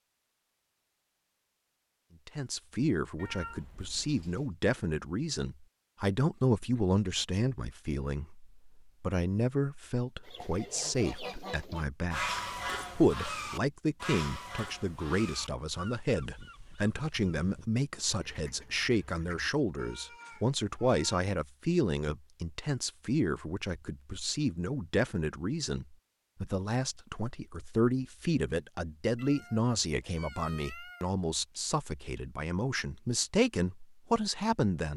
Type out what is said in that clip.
Intense fear for which I could perceive no definite reason. I don't know if you will understand my feeling, but I never felt quite safe at my back. Would, like the king, touch the greatest of us on the head, and touching them make such heads shake on their shoulders. Once or twice I had a feeling of intense fear for which I could perceive no definite reason. At the last 20 or 30 feet of it, a deadly nausea came upon me, almost suffocated by emotion. Mistaken? What has happened then?